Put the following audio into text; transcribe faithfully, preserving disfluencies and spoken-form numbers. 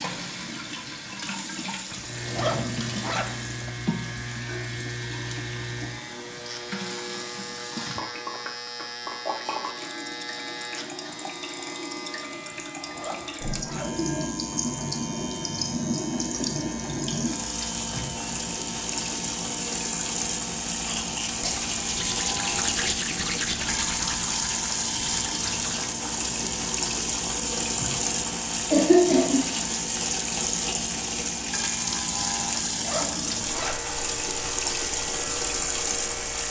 (no speech)